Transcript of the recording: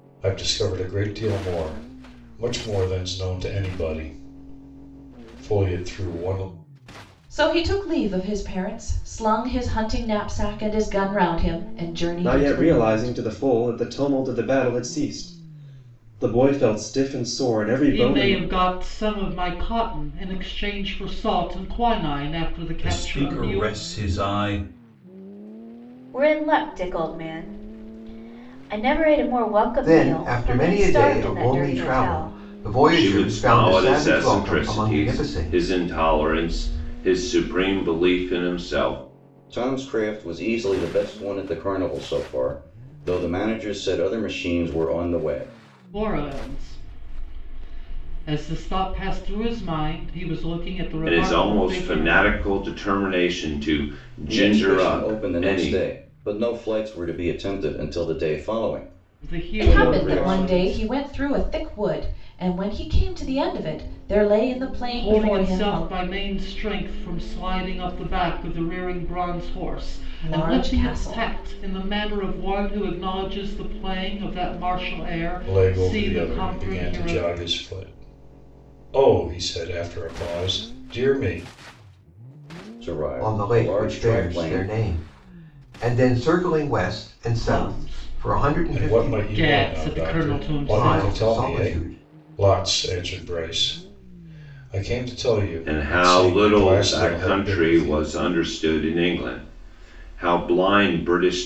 I've discovered a great deal more, much more than is known to anybody. Fully through one. So he took leave of his parents, slung his hunting knapsack and his gun round him, and journeyed. Not yet realizing to the full that the tumult of the battle had ceased. The boy felt stiff and sore in every bone. He may have got some of my cotton in exchange for salt and quinine after the capture of the speaker rests his eye. We're in luck, Dick, old man. I never ate a more welcome meal. Then, after many a day of lonely travel, the voyagers found a savage welcome among the Nipissings. His intolerance, his supreme belief in himself. Tom's craft was easily the best one at the carnival so far, though the managers said other machines were on the way. Borderlands. As this thought passed through his mind, he was looking at the and his almost fanatical determination to ginger up opened the next day, but no flights were to be attempted until the day following. It happened that one day he went through a thick wood, and when he came to the end of it, there lay in the plain before him, holding himself by main strength from sliding up the back of the rearing bronze horse, and lifting its tact in the manner of one who acknowledges the playing of that martial air. Leg over the other and began to jog his foot. "Oh," he said after a pause, "dear me." On the lake which bears their name, and then circling west and south for 150 and what might you want now, Doctor? Why did you tell me, eh? Lots, answered Bryce. I came to tell you. And how little that country was understood in England. How blind British